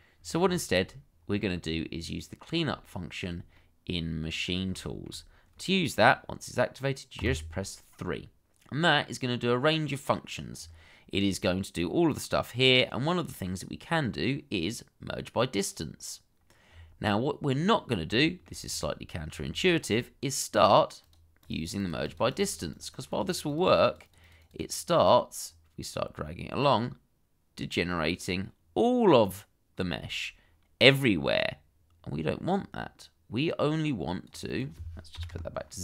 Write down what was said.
So what instead we're going to do is use the cleanup function in Machine Tools. To use that, once it's activated, you just press 3. And that is going to do a range of functions. It is going to do all of the stuff here, and one of the things that we can do is merge by distance. Now what we're not going to do, this is slightly counterintuitive, is start using the merge by distance, because while this will work, it starts, if we start dragging it along, degenerating all of the mesh everywhere, and we don't want that. We only want to, let's just put that back to